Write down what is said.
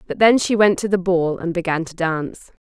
But then she went to the ball and began to dance.